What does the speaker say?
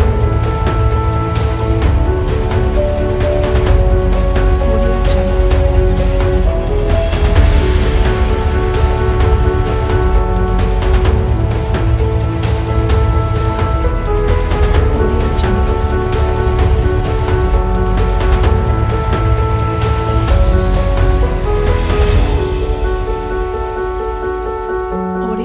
(no speech)